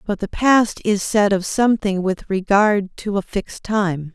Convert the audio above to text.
but the past is said of something with regard to a fixed time.